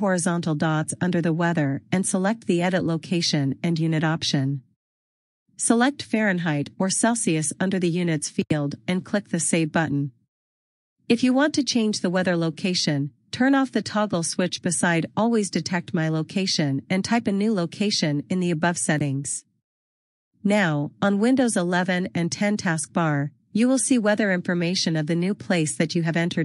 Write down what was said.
horizontal dots under the weather and select the Edit Location and Unit option. Select Fahrenheit or Celsius under the Units field and click the Save button. If you want to change the weather location, turn off the toggle switch beside Always Detect My Location and type a new location in the above settings. Now, on Windows 11 and 10 taskbar, you will see weather information of the new place that you have entered